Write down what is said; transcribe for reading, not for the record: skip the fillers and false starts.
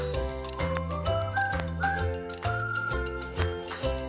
(no speech)